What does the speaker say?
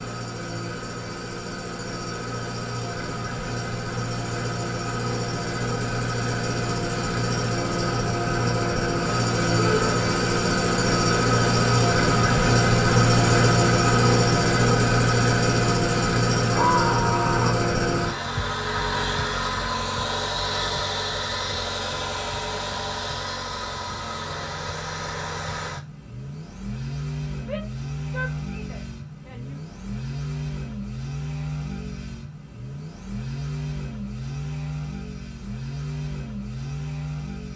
(no speech)